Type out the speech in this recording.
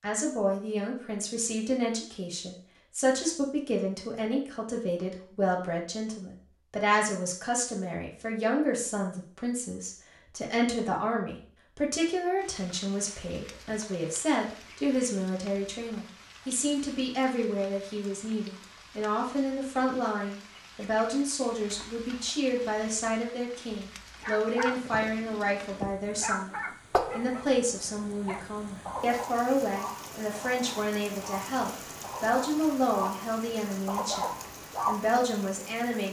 As a boy, the young prince received an education, such as would be given to any cultivated, well-bred gentleman. But as it was customary for younger sons of princes to enter the army, particular attention was paid, as we have said, to his military training. He seemed to be everywhere that he was needed, and often in the front line, the Belgian soldiers would be cheered by the sight of their king, loading and firing a rifle by their side, in the place of some wounded comrade. Yet far away, and the French were unable to help, Belgium alone held the enemy in check, and Belgium was animated